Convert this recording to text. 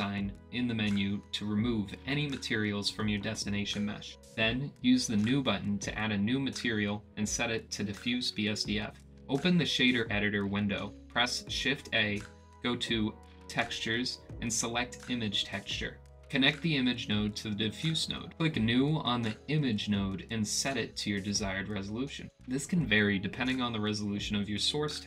sign in the menu to remove any materials from your destination mesh. Then use the New button to add a new material and set it to Diffuse BSDF. Open the shader editor window, press Shift-A, go to Textures, and select Image Texture. Connect the image node to the diffuse node. Click New on the image node and set it to your desired resolution. This can vary depending on the resolution of your source